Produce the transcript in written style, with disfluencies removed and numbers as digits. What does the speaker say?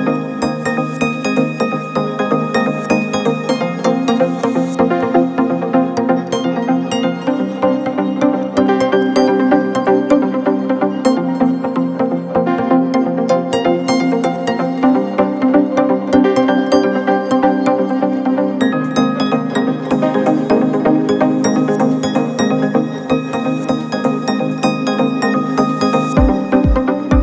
(no speech)